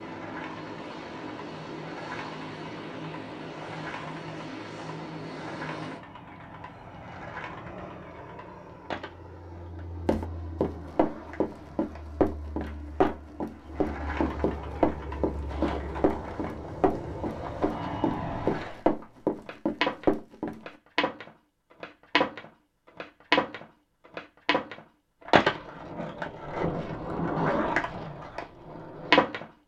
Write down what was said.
(no speech)